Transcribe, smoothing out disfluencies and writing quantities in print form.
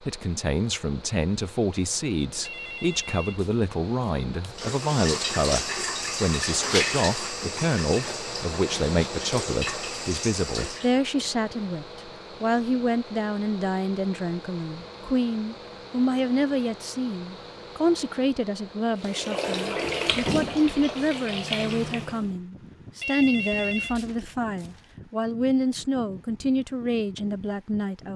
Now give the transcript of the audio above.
It contains from 10 to 40 seeds, each covered with a little rind of a violet colour. When this is stripped off, the kernel, of which they make the chocolate, is visible. There she sat and wept, while he went down and dined and drank alone. Queen, whom I have never yet seen, consecrated as it were by suffering, with what infinite reverence I await her coming, standing there in front of the fire, while wind and snow continue to rage in the black night outside.